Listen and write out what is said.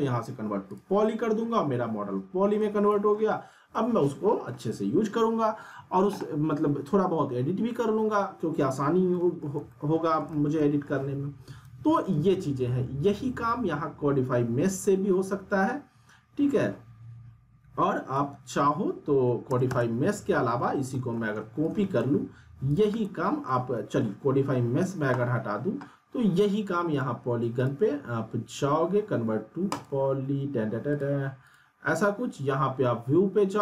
यहाँ से convert to poly कर दूंगा, मेरा मॉडल पॉली में कन्वर्ट हो गया। अब मैं उसको अच्छे से यूज करूंगा और उस मतलब थोड़ा बहुत एडिट भी कर लूंगा क्योंकि आसानी होगा मुझे एडिट करने में। तो ये चीजें हैं, यही काम यहाँ कोडिफाई मेश से भी हो सकता है, ठीक है। और आप चाहो तो कोडिफाई मेश के अलावा इसी को मैं अगर कॉपी कर लूं, यही काम आप, चलिए कोडिफाई मेश में अगर हटा दूं तो यही काम यहाँ पॉलीगन पे आप जाओगे, कन्वर्ट टू पॉली ऐसा कुछ, यहाँ पे आप व्यू पे जाओ।